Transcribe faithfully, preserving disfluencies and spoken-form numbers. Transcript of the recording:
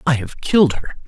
I have killed her.